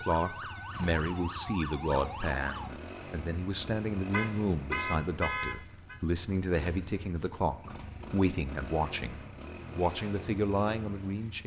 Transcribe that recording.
Clark, Mary will see the rod pan. And then he was standing in the green room beside the doctor, listening to the heavy ticking of the clock, waiting and watching the figure lying on the green chair.